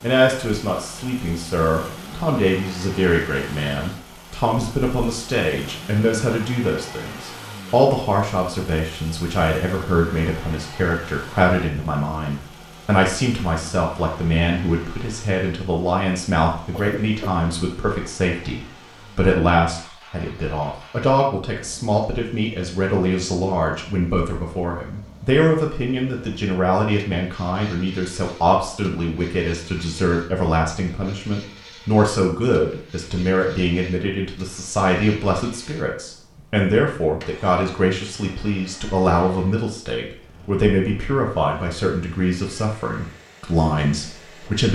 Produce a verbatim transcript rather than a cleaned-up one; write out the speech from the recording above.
And as to his not sleeping, sir, Tom Davies is a very great man. Tom has been upon the stage, and knows how to do those things. All the harsh observations which I had ever heard made upon his character crowded into my mind, and I seemed to myself like the man who would put his head into the lion's mouth a great many times with perfect safety, but at last had it bit off. A dog will take a small bit of meat as readily as a large when both are before him. They are of opinion that the generality of mankind are neither so obstinately wicked as to deserve everlasting punishment, nor so good as to merit being admitted into the society of blessed spirits, and therefore that God is graciously pleased to allow of a middle state, where they may be purified by certain degrees of suffering, lines which have